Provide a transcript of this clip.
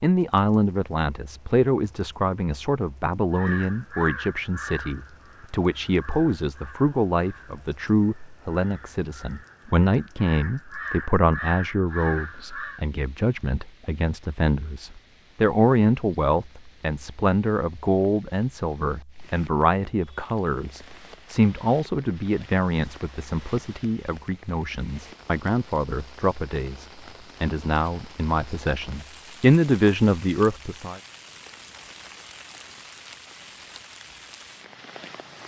In the island of Atlantis, Plato is describing a sort of Babylonian or Egyptian city, to which he opposes the frugal life of the true Hellenic citizen. When night came, they put on azure robes and gave judgment against offenders. Their oriental wealth and splendor of gold and silver and variety of colors seemed also to be at variance with the simplicity of Greek notions. My grandfather Dropides, and is now in my possession. In the division of the earth beside